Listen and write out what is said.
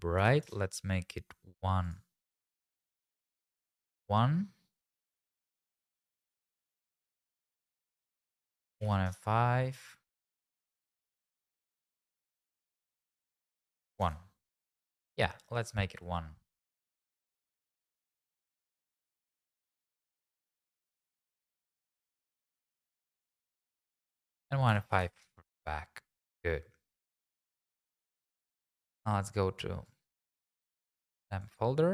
bright. Let's make it 1, 1, 1 and 5, 1. Yeah, let's make it 1. And 1 and 5 back. Good. Now let's go to temp folder.